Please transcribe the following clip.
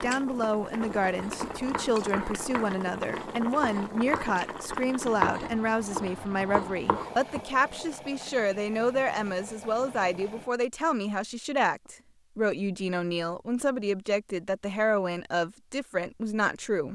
Down below in the gardens, 2 children pursue one another, and one, near caught, screams aloud and rouses me from my reverie. Let the captious be sure they know their Emmas as well as I do before they tell me how she should act, wrote Eugene O'Neill when somebody objected that the heroine of Different was not true.